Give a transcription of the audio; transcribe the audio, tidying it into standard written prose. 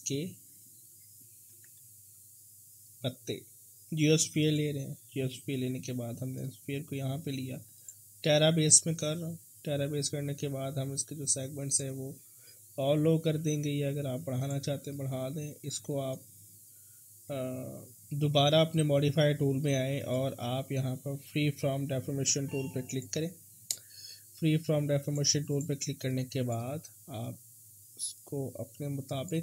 के पत्ते, जियोस्फीयर ले रहे हैं। जियोस्फीयर लेने के बाद हमने स्फीयर को यहाँ पे लिया, टेरा बेस में कर रहा हूँ। टेरा बेस करने के बाद हम इसके जो सेगमेंट्स हैं वो और लो कर देंगे, या अगर आप बढ़ाना चाहते हैं बढ़ा दें। इसको आप दोबारा अपने मॉडिफाई टूल में आए और आप यहाँ पर फ्री फ्रॉम डेफॉर्मेशन टूल पे क्लिक करें। फ्री फ्रॉम डेफॉर्मेशन टूल पे क्लिक करने के बाद आप इसको अपने मुताबिक